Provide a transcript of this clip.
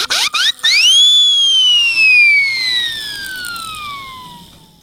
(no speech)